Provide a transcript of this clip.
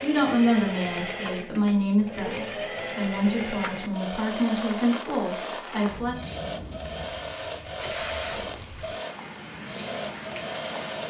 You don't remember me, I see, but my name is Belle. And once or twice, when the parsonage has been full, I have slept.